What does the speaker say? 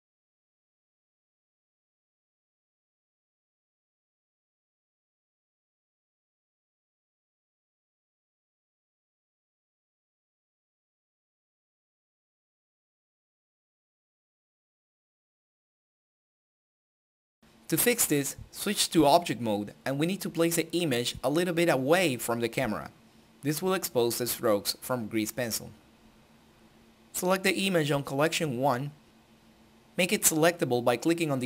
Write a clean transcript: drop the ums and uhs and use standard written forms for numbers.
To fix this, switch to object mode, and we need to place the image a little bit away from the camera. This will expose the strokes from Grease Pencil. Select the image on Collection 1. Make it selectable by clicking on the